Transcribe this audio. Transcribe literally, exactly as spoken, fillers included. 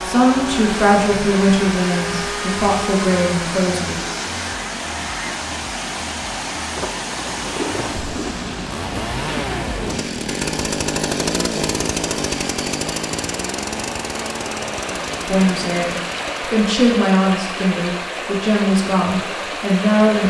Some too fragile for winter winds, the thoughtful grave frozen. Buenos Aires, then chilled my honest finger, the gem was gone, and now in